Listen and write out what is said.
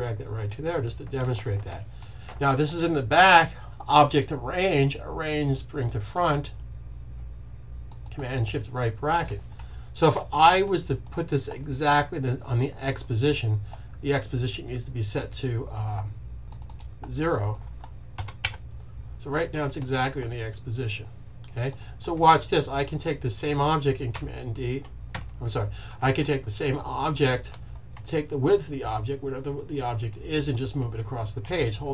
drag that right to there just to demonstrate that. Now this is in the back, object arrange bring to front, Command Shift right bracket. So if I was to put this exactly on the X position, the X position needs to be set to 0. So right now it's exactly in the X position. Okay. So watch this. I can take the same object in Command D. I can take the same object, take the width of the object, whatever the object is, and just move it across the page.